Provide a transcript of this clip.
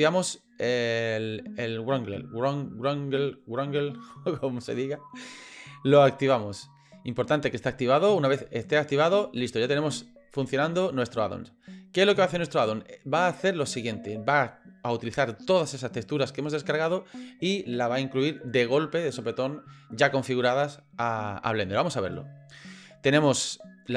Digamos el Wrangle, como se diga. Lo activamos. Importante que esté activado. Una vez esté activado, listo, ya tenemos funcionando nuestro addon. ¿Qué es lo que va a hacer nuestro addon? Va a hacer lo siguiente. Va a utilizar todas esas texturas que hemos descargado y la va a incluir de golpe, de sopetón, ya configuradas a Blender. Vamos a verlo. Tenemos